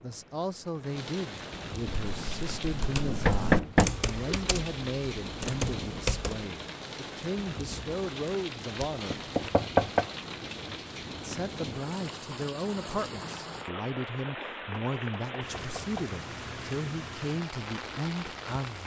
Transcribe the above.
Thus also they did with her sister Dunyazad. And when they had made an end of the display, the king bestowed robes of honor, sent the brides to their own apartments, delighted him more than that which preceded it, till he came to the end of